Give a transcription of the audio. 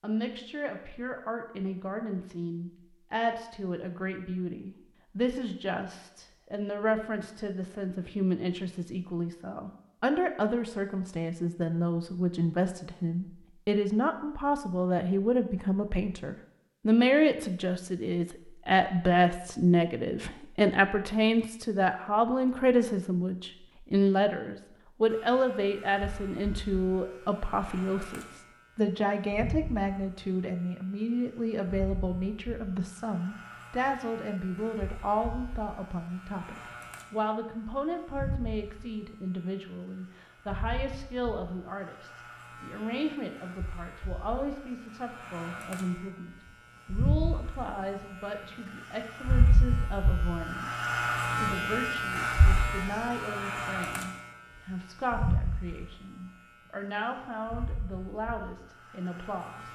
A mixture of pure art in a garden scene adds to it a great beauty. This is just, and the reference to the sense of human interest is equally so. Under other circumstances than those which invested him, it is not impossible that he would have become a painter. The merit suggested is, at best, negative, and appertains to that hobbling criticism which, in letters, would elevate Addison into apotheosis. The gigantic magnitude and the immediately available nature of the sum dazzled and bewildered all who thought upon the topic. While the component parts may exceed, individually, the highest skill of the artist, the arrangement of the parts will always be susceptible of improvement. Rule applies but to the excellences of adornment, to the virtues which deny or refrain, have scoffed at creation, are now found the loudest in applause.